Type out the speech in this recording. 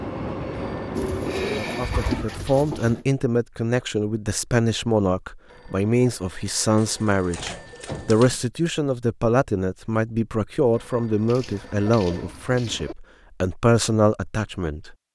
After he performed an intimate connection with the Spanish monarch by means of his son's marriage. The restitution of the Palatinate might be procured from the motive alone of friendship and personal attachment.